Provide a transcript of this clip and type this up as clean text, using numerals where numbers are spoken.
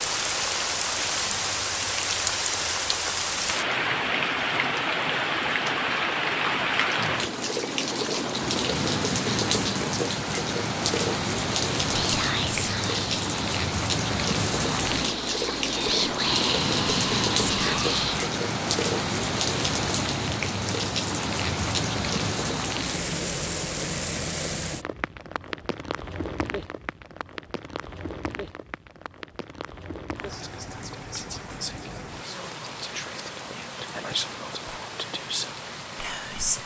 And I shall not want to do so. No, sir.